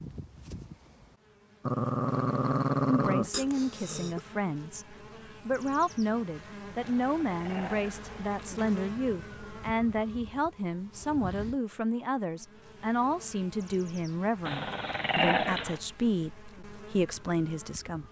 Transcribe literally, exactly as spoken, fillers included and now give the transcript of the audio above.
embracing and kissing of friends. But Ralph noted that no man embraced that slender youth, and that he held him somewhat aloof from the others, and all seemed to do him reverence. Then at such speed he explained his discomfort.